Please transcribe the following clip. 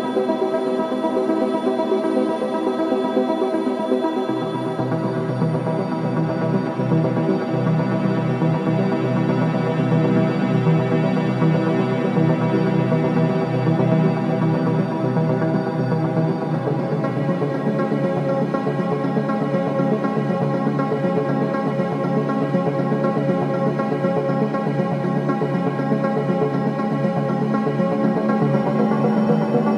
(no speech)